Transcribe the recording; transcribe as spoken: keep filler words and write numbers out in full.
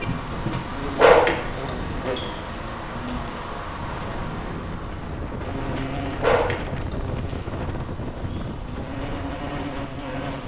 (no speech)